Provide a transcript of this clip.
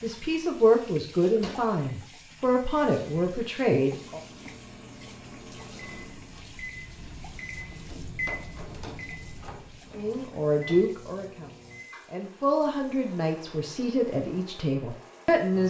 This piece of work was good and fine, for upon it were portrayed a king or a duke or a count, and full 100 knights were seated at each table.